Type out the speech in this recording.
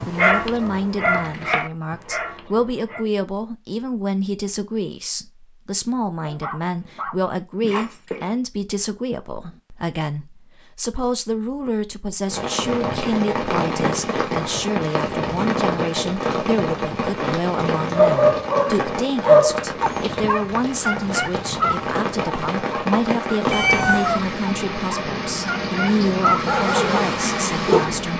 "The nobler-minded man," he remarked, "will be agreeable even when he disagrees. The small-minded man will agree and be disagreeable." Again, "Suppose the ruler to possess 2 keenly qualities, and surely after 1 generation there would be goodwill among men." Duke Ting asked if there were one sentence which, if acted upon, might have the effect of making a country prosperous. "The near of the first race," said the Master.